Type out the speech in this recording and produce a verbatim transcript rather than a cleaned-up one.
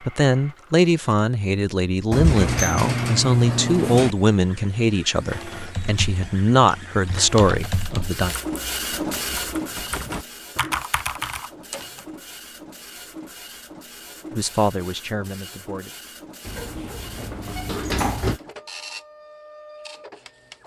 But then, Lady Fawn hated Lady Linlithgow, as only two old women can hate each other, and she had not heard the story of the diamond. Whose father was chairman of the board.